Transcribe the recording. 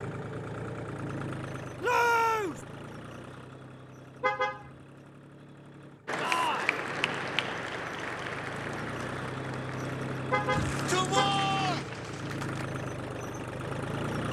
Loose! Come on!